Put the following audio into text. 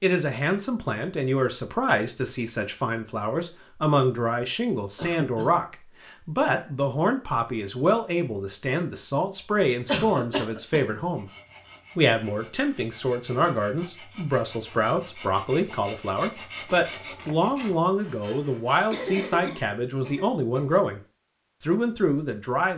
It is a handsome plant, and you are surprised to see such fine flowers among dry shingle, sand, or rock. But the horned poppy is well able to stand the salt spray and storms of its favorite home. We have more tempting sorts in our gardens: Brussels sprouts, broccoli, cauliflower. But long, long ago the wild seaside cabbage was the only one growing. Through and through the dry